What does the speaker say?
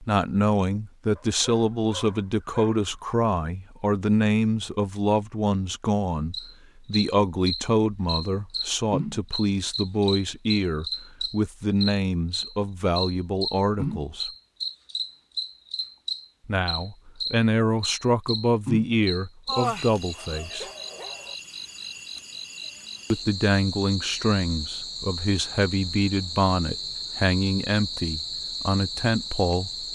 not knowing that the syllables of a Dakota's cry are the names of loved ones gone, the ugly toad mother sought to please the boy's ear with the names of valuable articles. Now, an arrow struck above the ear of Doubleface with the dangling strings of his heavy beaded bonnet hanging empty on a tent pole